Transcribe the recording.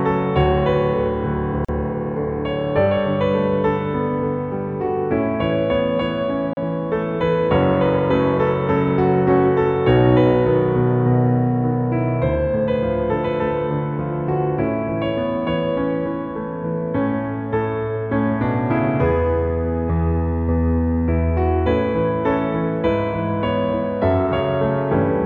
(no speech)